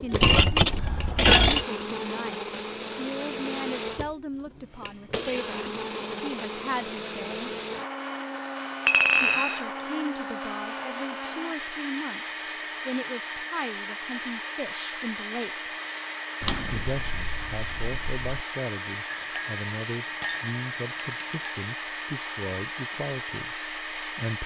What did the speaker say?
In the street, excuses to deny it, the old man is seldom looked upon with favor. He has had his day. The otter came to the bog every 2 or 3 months, when it was tired of hunting fish in the lake. Possession, by force or by strategy, of another means of subsistence destroyed equality, and